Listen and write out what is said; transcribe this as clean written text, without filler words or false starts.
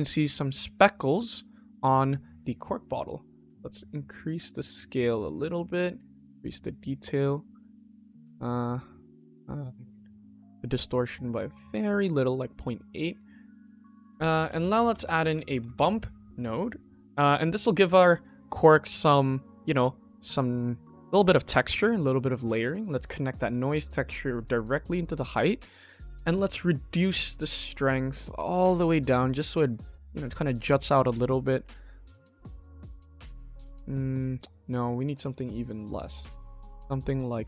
see some speckles on the cork bottle. Let's increase the scale a little bit, increase the detail, the distortion by very little, like 0.8. And now let's add in a bump node, and this will give our cork some, you know, some little bit of texture, a little bit of layering. Let's connect that noise texture directly into the height, and let's reduce the strength all the way down, just so it, you know, kind of juts out a little bit. No, we need something even less, something like